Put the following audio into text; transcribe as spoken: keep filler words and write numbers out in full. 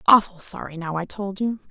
awful sorry now I told you.